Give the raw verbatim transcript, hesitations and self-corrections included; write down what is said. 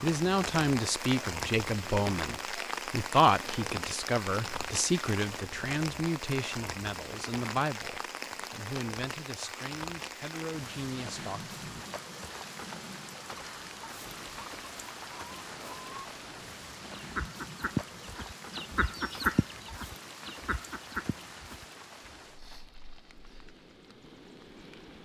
It is now time to speak of Jacob Bowman, who thought he could discover the secret of the transmutation of metals in the Bible, and who invented a strange, heterogeneous doctrine.